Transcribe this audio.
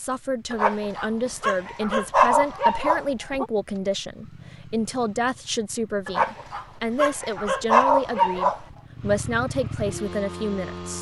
suffered to remain undisturbed in his present, apparently tranquil condition, until death should supervene, and this, it was generally agreed, must now take place within a few minutes.